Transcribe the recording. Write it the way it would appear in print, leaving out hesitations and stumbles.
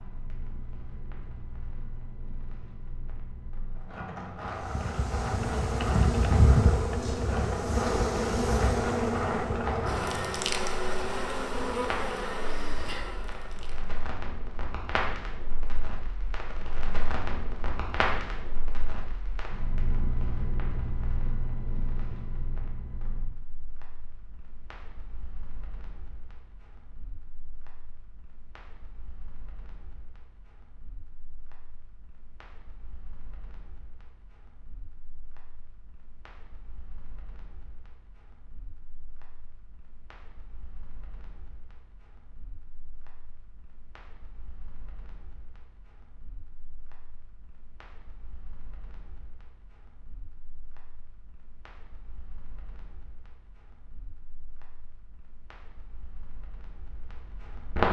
(no speech)